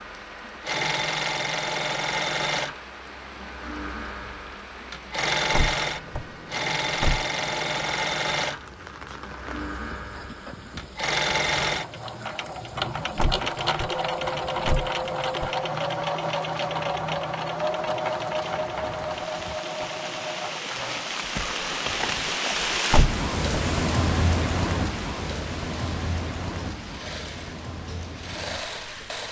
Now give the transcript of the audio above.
(no speech)